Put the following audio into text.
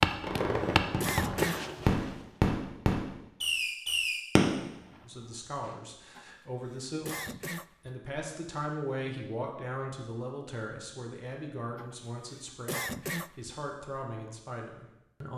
Of the scholars over the sill, and to pass the time away he walked down to the level terrace where the Abbey gardens once had spread, his heart throbbing in spite of him.